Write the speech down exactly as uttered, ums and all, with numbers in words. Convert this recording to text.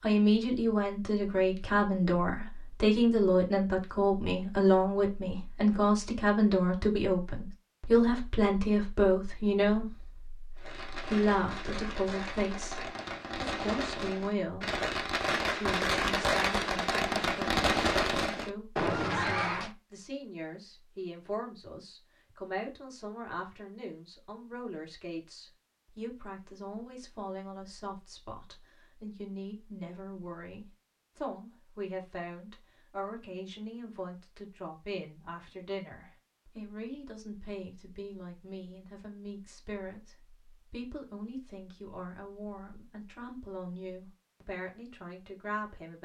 I immediately went to the great cabin door, taking the lieutenant that called me along with me, and caused the cabin door to be opened. "You'll have plenty of both, you know." He laughed at the puzzled face. "Of course we will." The seniors, he informs us, come out on summer afternoons on roller skates. "You practice always falling on a soft spot, and you need never worry." Tom, we have found, are occasionally invited to drop in after dinner. It really doesn't pay to be like me and have a meek spirit. People only think you are a worm and trample on you. Apparently trying to grab him